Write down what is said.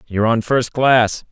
You're on first class.